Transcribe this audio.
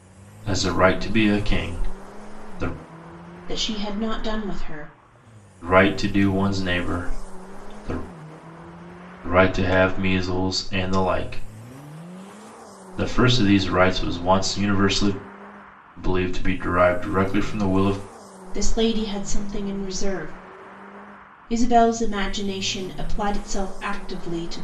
as the right to be a king, that she had not done with her, the right to do one's neighbor, the right to have measles and the like. The first of these rights was once universally believed to be derived directly from the will of this lady had something in reserve. Isabel's imagination applied itself actively to